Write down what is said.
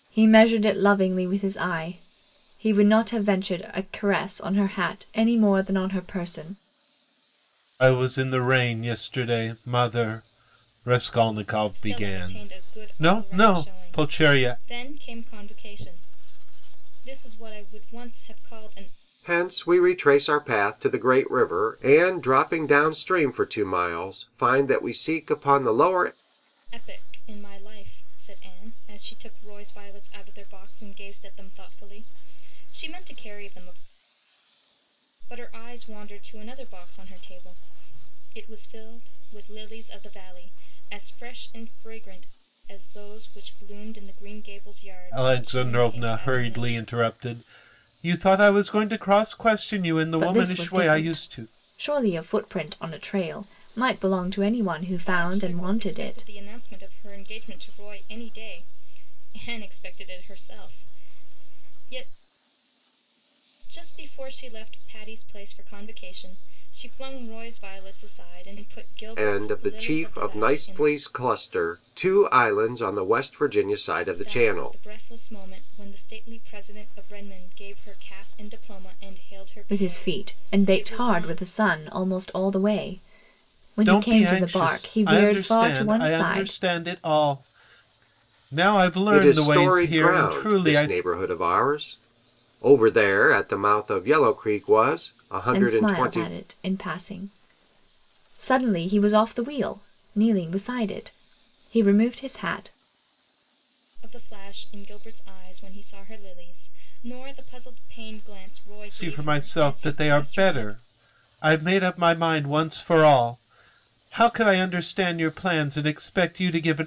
He measured it lovingly with his eye. He would not have ventured a caress on her hat any more than on her person. "I was in the rain yesterday, mother," Raskolnikov began. "No, no, Pulcheria." Then came convocation. This is what I would once have called an... Hence we retrace our path to the great river, and, dropping downstream for 2 miles, find that we seek upon the lower... "Epoch in my life," said Anne, as she took Roy's violets out of their box and gazed at them thoughtfully. She meant to carry them, but her eyes wandered to another box on her table. It was filled with lilies of the valley, as fresh and fragrant as those which bloomed in the Green Gables yard. Alexandrovna hurriedly interrupted. "You thought I was going to cross-question you in the womanish way I used to." Surely a footprint on a trail might belong to anyone who found and wanted it. The announcement of her engagement to Roy any day. Anne expected it herself. Yet, just before she left Patty's Place for convocation, she flung Roy's violets aside and put Gilbert's and of the chief of Nice Fleece Cluster, 2 islands on the West Virginia side of the channel. The breathless moment when the stately president of Redmond gave her cap and diploma and hailed her with his feet, and baked hard with the sun almost all the way. When he came to the bark, he veered far to one side. I understand it all. Now I've learned the ways here, and truly this neighborhood of ours. Over there, at the mouth of Yellow Creek, was 120... and smiled at it in passing. Suddenly he was off the wheel, kneeling beside it. He removed his hat. Of the flash in Gilbert's eyes when he saw her lilies, nor the puzzled, pained glance Roy gave. "See for myself that they are better. I've made up my mind once for all. How could I understand your plans and expect you to give an